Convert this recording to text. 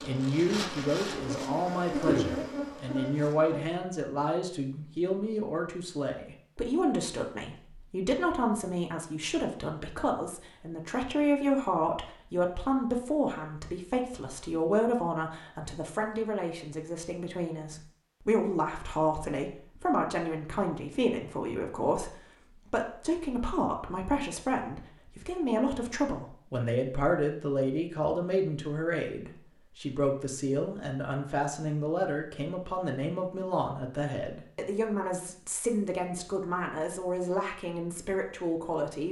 In you, he wrote, is all my pleasure, and in your white hands it lies to heal me or to slay. But you understood me. You did not answer me as you should have done because, in the treachery of your heart, you had planned beforehand to be faithless to your word of honour and to the friendly relations existing between us. We all laughed heartily, from our genuine kindly feeling for you, of course. But joking apart, my precious friend, you've given me a lot of trouble. When they had parted, the lady called a maiden to her aid. She broke the seal, and unfastening the letter, came upon the name of Milon at the head. The young man has sinned against good manners, or is lacking in spiritual qualities,